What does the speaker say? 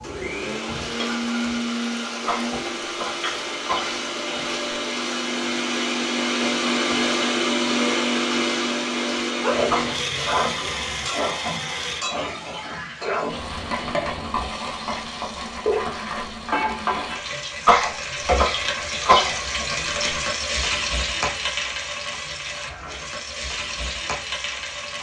(no speech)